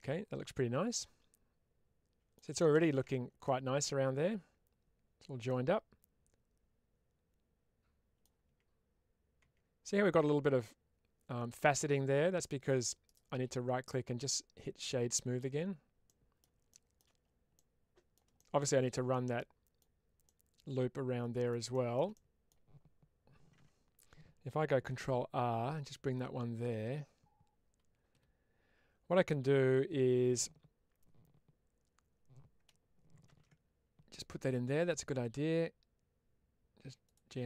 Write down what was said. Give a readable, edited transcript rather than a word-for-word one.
Okay, that looks pretty nice. So it's already looking quite nice around there. It's all joined up. See how we've got a little bit of faceting there? That's because I need to right click and just hit shade smooth again. Obviously I need to run that loop around there as well. If I go Control R and just bring that one there, what I can do is just put that in there. That's a good idea. Just